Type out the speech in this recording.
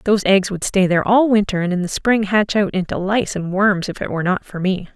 Those eggs would stay there all winter and in the spring hatch out into lice and worms if it were not for me.